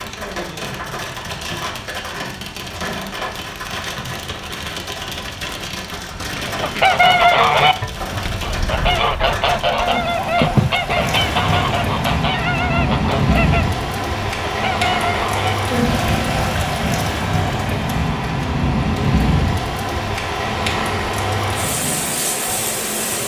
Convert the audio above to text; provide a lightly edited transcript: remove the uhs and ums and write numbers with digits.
(no speech)